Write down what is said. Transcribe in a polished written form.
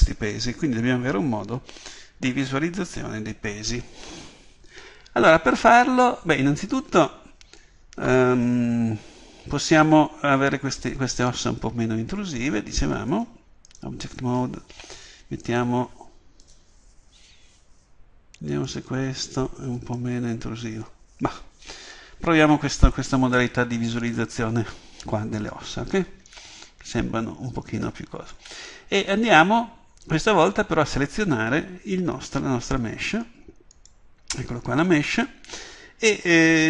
questi pesi, quindi dobbiamo avere un modo di visualizzazione dei pesi. Allora, per farlo, innanzitutto possiamo avere queste ossa un po' meno intrusive, dicevamo, object mode, vediamo se questo è un po' meno intrusivo. Proviamo questa modalità di visualizzazione qua delle ossa, ok? Sembrano un pochino più cose. E andiamo questa volta però a selezionare la nostra mesh. Eccola qua la mesh. E